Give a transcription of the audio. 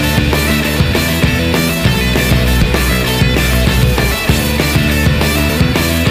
(no speech)